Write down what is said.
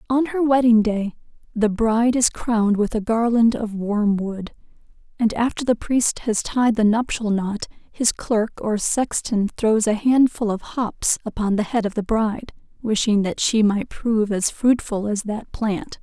On her wedding day, the bride is crowned with a garland of wormwood, and after the priest has tied the nuptial knot, his clerk or sexton throws a handful of hops upon the head of the bride, wishing that she might prove as fruitful as that plant.